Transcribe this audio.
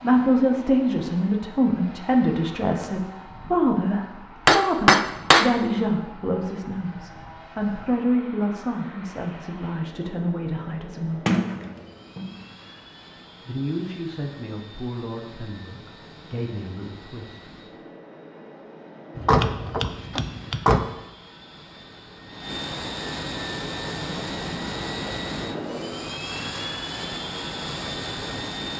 Mademoiselle Stangerson, in a tone of tender distress, said, "Father, father!" Daddy Jacques blows his nose, and Frederic Larsan himself is obliged to turn away to hide his emotion. The news you sent me of poor Lord Pembroke gave me a little twist.